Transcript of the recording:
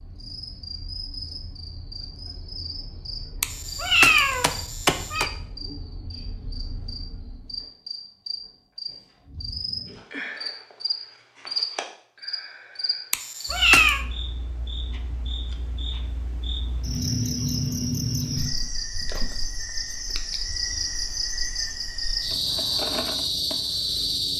(no speech)